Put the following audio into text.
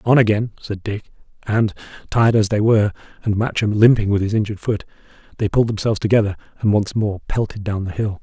"On again," said Dick, and, tired as they were, and Matcham limping with his injured foot, they pulled themselves together and once more pelted down the hill.